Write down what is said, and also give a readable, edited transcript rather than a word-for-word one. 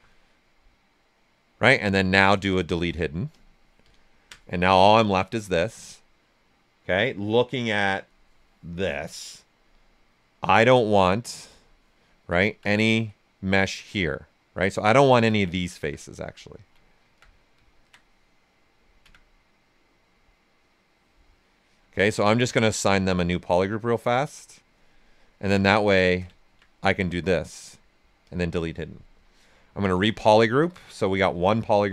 right? And then now do a delete hidden. And now all I'm left is this. Okay, looking at this, I don't want, right, any mesh here, right? So I don't want any of these faces, actually. Okay, so I'm just going to assign them a new polygroup real fast. And then that way I can do this and then delete hidden. I'm going to re-polygroup. So we got one polygroup.